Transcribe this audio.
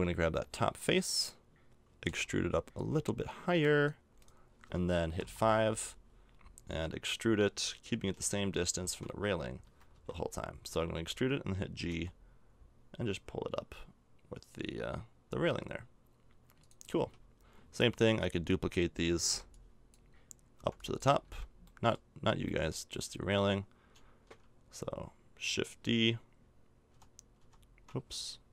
We're going to grab that top face, extrude it up a little bit higher, and then hit 5 and extrude it, keeping it the same distance from the railing the whole time. So I'm going to extrude it and hit G and just pull it up with the railing there. Cool. Same thing, I could duplicate these up to the top. Not you guys, just the railing. So Shift D. Oops.